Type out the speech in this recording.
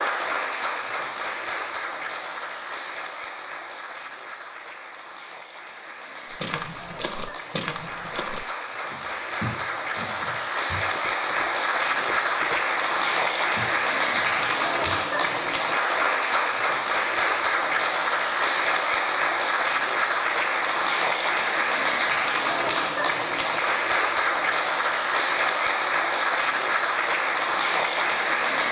(no speech)